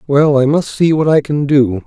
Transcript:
Well, I must see what I can do.